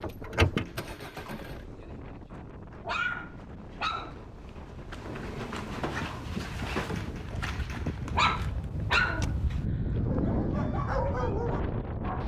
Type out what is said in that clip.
(no speech)